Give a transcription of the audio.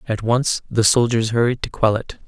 At once the soldiers hurried to quell it.